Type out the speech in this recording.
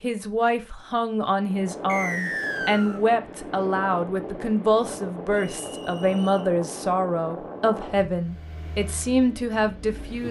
His wife hung on his arm and wept aloud with the convulsive bursts of a mother's sorrow. Of heaven, it seemed to have diffused